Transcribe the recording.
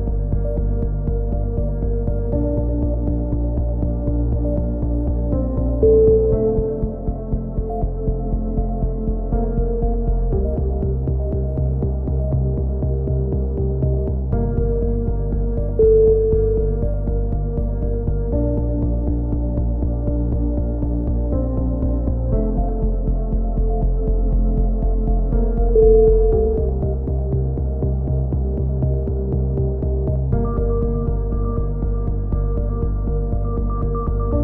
(no speech)